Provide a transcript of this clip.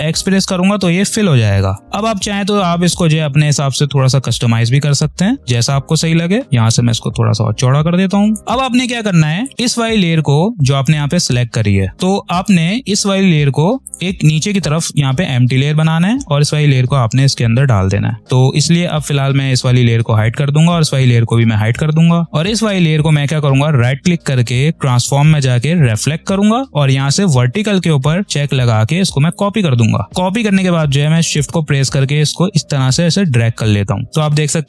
X press करूंगा तो ये फिल हो जाएगा। अब आप चाहें तो आप इसको जो है अपने हिसाब से थोड़ा सा कस्टमाइज भी कर सकते हैं, जैसा आपको सही लगे। यहाँ से मैं इसको थोड़ा सा और चौड़ा कर देता हूँ। अब आपने क्या करना है, इस वाली लेयर को जो आपने यहाँ पे सिलेक्ट करी है, तो आपने इस वाली लेयर को एक नीचे की तरफ यहाँ पे एम्प्टी लेयर बनाना है और इस वाली लेयर को आपने इसके अंदर डाल देना है। तो इसलिए अब फिलहाल मैं इस वाली लेयर को हाइड कर दूंगा और इस वाली लेयर को भी मैं हाइड कर दूंगा। और इस वाली लेयर को मैं क्या करूंगा, राइट क्लिक करके ट्रांसफॉर्म में जाके रिफ्लेक्ट करूंगा और यहाँ से वर्टिकल के ऊपर चेक लगा के इसको मैं कॉपी कर दूंगा। कॉपी करने के बाद जो है मैं शिफ्ट को प्रेस करके इसको इस तरह से ऐसे ड्रैग कर लेता हूँ। तो आप देख सकते